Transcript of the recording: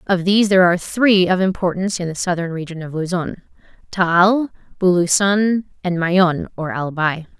Of these, there are 3 of importance in the southern region of Luzon: Taal, Bulusan, and Mayon, or Albay.